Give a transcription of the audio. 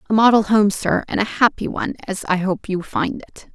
a model homester, and a happy one, as I hope you find it.